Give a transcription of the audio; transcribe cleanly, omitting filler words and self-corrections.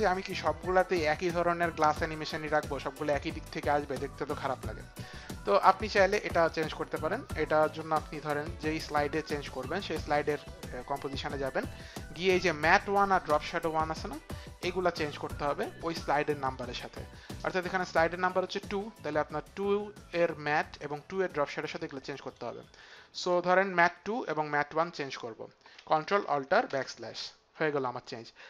আমি কি সবগুলাতেই একই ধরনের গ্লাস অ্যানিমেশনই রাখবো, সবগুলো একই দিক থেকে আসবে, দেখতে তো খারাপ লাগে। তো আপনি চাইলে এটা চেঞ্জ করতে পারেন। এটার জন্য আপনি ধরেন যেই স্লাইডে চেঞ্জ করবেন সেই স্লাইডের কম্পোজিশনে যাবেন, গিয়ে এই যে ম্যাট 1 আর ড্রপ শ্যাডো 1 আছে না, এগুলা চেঞ্জ করতে হবে ওই স্লাইডের নাম্বারের সাথে। অর্থাৎ এখানে স্লাইডের নাম্বার হচ্ছে 2, তাহলে আপনার 2 এর ম্যাট এবং 2 এর ড্রপ শ্যাডোর সাথে এগুলো চেঞ্জ করতে হবে। সো ধরেন ম্যাট 2 এবং ম্যাট 1 চেঞ্জ করব, কন্ট্রোল অল্টার ব্যাকস্ল্যাশ, হয়ে গেল আমার চেঞ্জ।